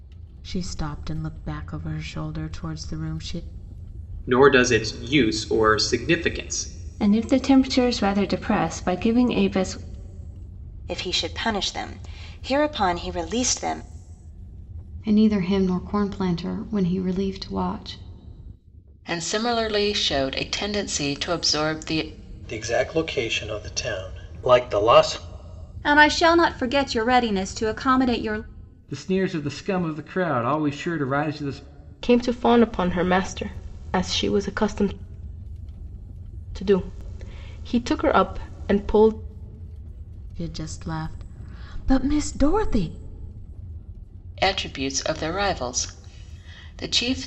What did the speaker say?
She stopped and looked back over her shoulder towards the room nor does its use or significance. And if the temperature is rather depressed, by giving Avis, if he should punish them, hereupon he released them. And neither him nor Cornplanter, when he relieved to watch. And similarly showed a tendency to absorb the exact location of the town, like the loss. And I shall not forget your readiness to accommodate your... The sneers of the scum of the crowd, always sure to rise to this... Came to fawn upon her master, as she was accustomed to do. He took her up and pulled... She had just laughed. But Miss Dorothy... Attributes of their rivals. The chief